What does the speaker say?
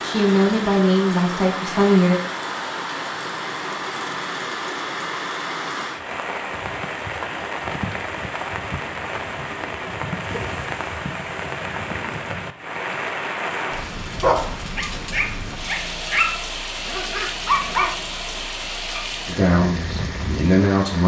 Shimone by name last sight for some years. Down, in and out.